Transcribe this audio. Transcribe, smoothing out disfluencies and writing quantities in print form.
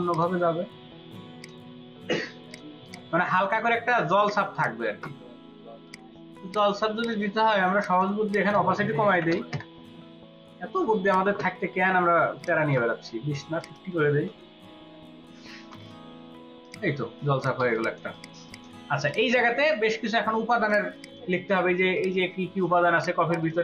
অন্যভাবে যাবে, মানে হালকা করে একটা জল ছাপ থাকবে আর কি। জল ছাপ যদি দিতে হয় আমরা সহজ বুদ্ধি এখানে অপাসিটি কমাই দেই। এত বুদ্ধি আমাদের থাকতে কেন আমরা প্যারা নিয়ে বেড়াচ্ছি। 20 না 50 করে দেই। এই তো জল ছাপ হয়ে গেল একটা। আচ্ছা এই জায়গাতে বেশ কিছু এখন উপাদানের লিখতে হবে, যে এই যে কি কি উপাদান আছে কফির ভিতরে।